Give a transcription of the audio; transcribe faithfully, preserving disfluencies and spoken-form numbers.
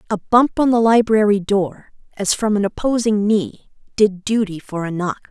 A bump on the library door, as from an opposing knee, did duty for a knock.